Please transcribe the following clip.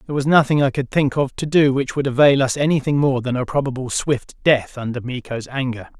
There was nothing I could think of to do which would avail us anything more than a probable swift death under Miko's anger.